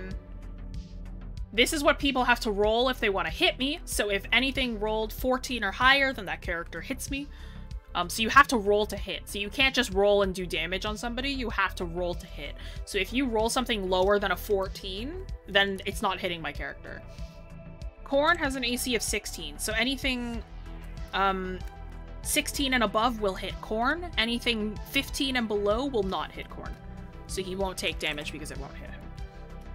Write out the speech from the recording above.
This is what people have to roll if they want to hit me. So if anything rolled 14 or higher, then that character hits me. So you have to roll to hit. So you can't just roll and do damage on somebody. You have to roll to hit. So if you roll something lower than a 14, then it's not hitting my character. Corn has an AC of 16. So anything 16 and above will hit Corn. Anything 15 and below will not hit Corn. So he won't take damage because it won't hit him.